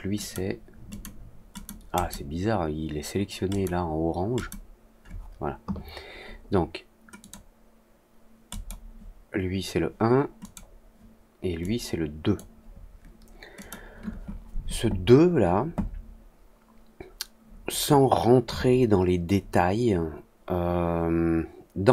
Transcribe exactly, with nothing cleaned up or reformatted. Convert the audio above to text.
lui c'est... Ah, c'est bizarre, il est sélectionné là en orange. Voilà. Donc, lui c'est le un et lui c'est le deux. Ce deux là, sans rentrer dans les détails, euh,